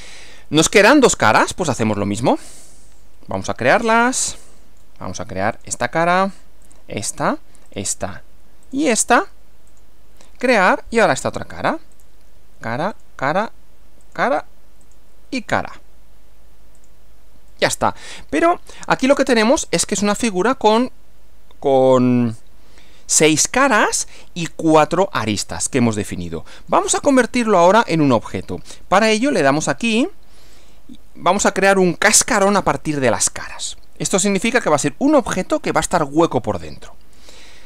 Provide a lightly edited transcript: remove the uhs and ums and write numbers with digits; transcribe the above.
¿Nos quedan 2 caras? Pues hacemos lo mismo. Vamos a crearlas. Vamos a crear esta cara, esta y esta. Crear, y ahora esta otra cara. Cara y cara. Ya está. Pero aquí lo que tenemos es que es una figura con 6 caras y 4 aristas que hemos definido. Vamos a convertirlo ahora en un objeto. Para ello le damos aquí. Vamos a crear un cascarón a partir de las caras. Esto significa que va a ser un objeto que va a estar hueco por dentro.